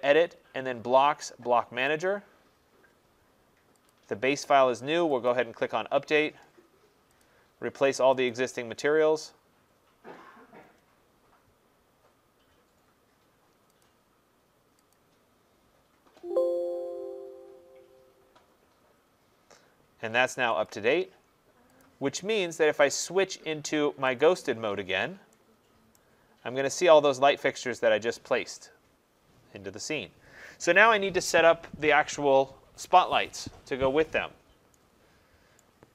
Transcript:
edit, and then blocks, block manager. The base file is new. We'll go ahead and click on update. Replace all the existing materials. And that's now up to date, which means that if I switch into my ghosted mode again, I'm going to see all those light fixtures that I just placed into the scene. So now I need to set up the actual spotlights to go with them.